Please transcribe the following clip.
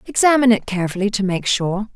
Examine it carefully to make sure.